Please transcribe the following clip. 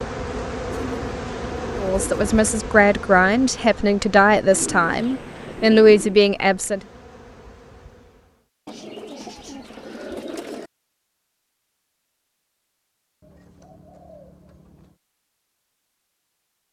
That was Mrs. Gradgrind happening to die at this time, and Louisa being absent.